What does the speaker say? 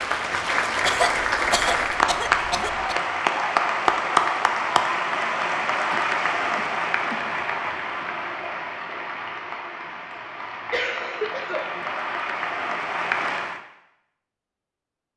(no speech)